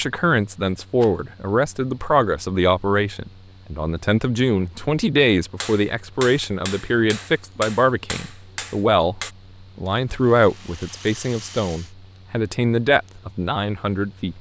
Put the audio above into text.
occurrence thenceforward arrested the progress of the operation, and on the 10th of June, 20 days before the expiration of the period fixed by Barbicane, the well, lined throughout with its facing of stone, had attained the depth of 900 feet.